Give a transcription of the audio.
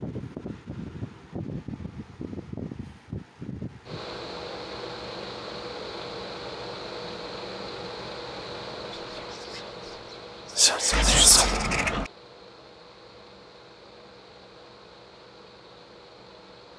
(no speech)